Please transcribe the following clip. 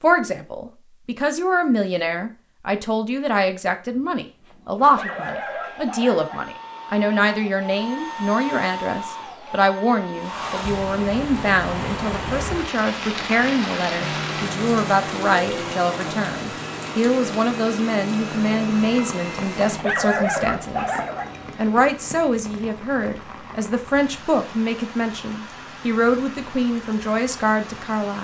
For example, because you are a millionaire, I told you that I exacted money. A lot of money. A deal of money. I know neither your name nor your address, but I warn you that you will remain bound until the person charged with carrying the letter which you are about to write shall have returned. Here was one of those men who command amazement in desperate circumstances, and right so as ye have heard, as the French book maketh mention. He rode with the Queen from Joyous Gard to Carlisle.